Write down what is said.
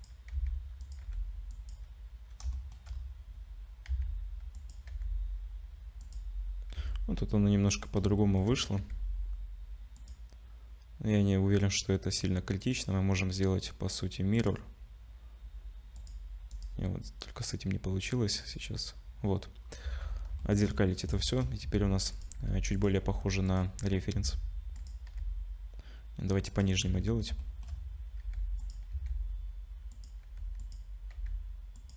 Вот тут оно немножко по-другому вышло. Я не уверен, что это сильно критично. Мы можем сделать, по сути, mirror. И вот только с этим не получилось сейчас. Вот. Отзеркалить это все. И теперь у нас чуть более похоже на референс. Давайте по нижнему делать.